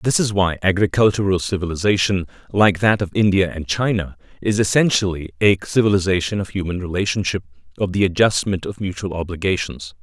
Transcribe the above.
This is why agricultural civilization, like that of India and China, is essentially a civilization of human relationship, of the adjustment of mutual obligations.